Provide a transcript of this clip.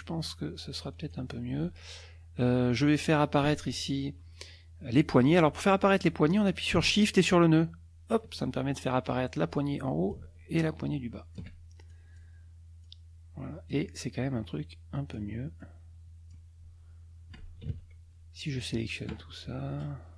Je pense que ce sera peut-être un peu mieux. Je vais faire apparaître ici les poignées. Alors pour faire apparaître les poignées, on appuie sur Shift et sur le nœud. Hop, ça me permet de faire apparaître la poignée en haut et la poignée du bas. Voilà. Et c'est quand même un truc un peu mieux. Si je sélectionne tout ça,